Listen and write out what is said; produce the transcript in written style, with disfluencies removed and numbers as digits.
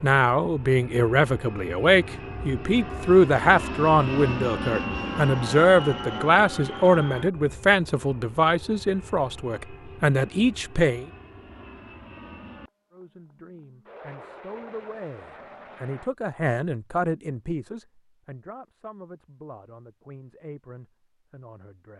Now, being irrevocably awake, you peep through the half-drawn window curtain and observe that the glass is ornamented with fanciful devices in frostwork, and that each pane frozen dream and stowed away. And he took a hen and cut it in pieces and dropped some of its blood on the queen's apron and on her dress.